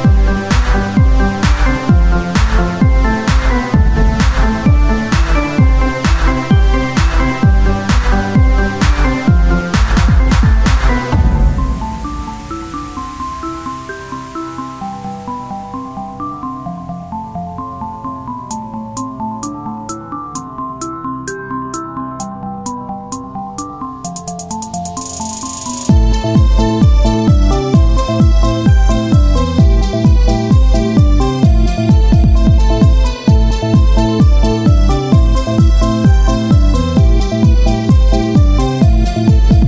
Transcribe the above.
(no speech)